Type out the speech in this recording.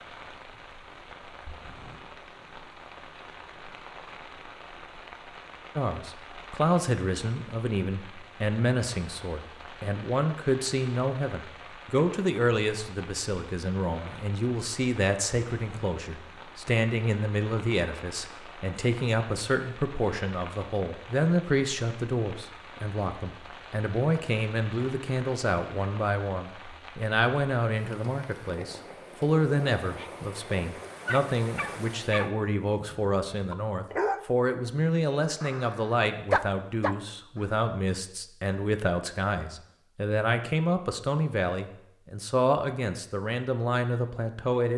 Stars. Clouds had risen of an even and menacing sort, and one could see no heaven. Go to the earliest of the basilicas in Rome, and you will see that sacred enclosure, standing in the middle of the edifice, and taking up a certain proportion of the whole. Then the priest shut the doors, and locked them, and a boy came and blew the candles out one by one, and I went out into the marketplace, fuller than ever of Spain. Nothing which that word evokes for us in the north, for it was merely a lessening of the light without dews, without mists, and without skies. And then I came up a stony valley, and saw against the random line of the plateau at